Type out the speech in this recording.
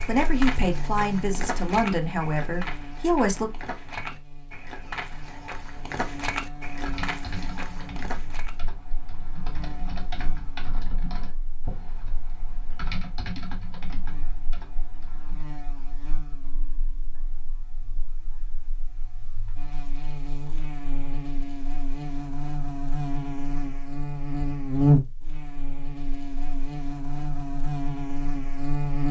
Whenever he paid flying visits to London, however, he always looked